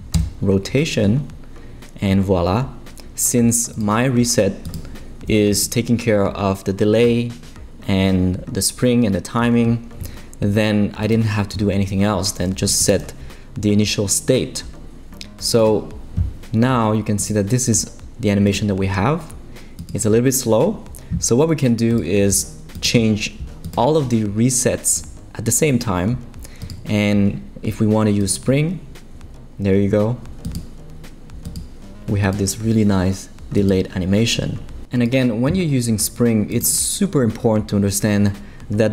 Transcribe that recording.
rotation, and voila. Since my reset is taking care of the delay and the spring and the timing, then I didn't have to do anything else than just set the initial state. So now you can see that this is the animation that we have. It's a little bit slow. So what we can do is change all of the resets at the same time. And if we want to use spring, there you go. We have this really nice delayed animation. And again, when you're using spring, it's super important to understand that